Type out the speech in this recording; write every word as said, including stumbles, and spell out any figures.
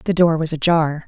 The door was ajar.